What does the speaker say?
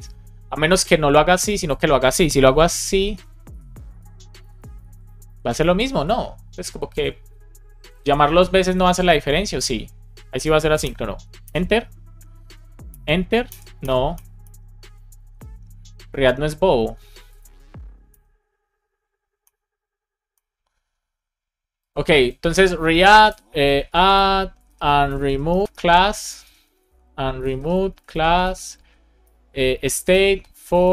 A menos que no lo haga así, sino que lo haga así. Si lo hago así, va a ser lo mismo, ¿no? Es como que llamarlo 2 veces no va a hacer la diferencia, ¿o sí? Ahí sí va a ser asíncrono. Enter. Enter. No. React no es bobo. Ok, entonces React, add and remove class. And remove class. State for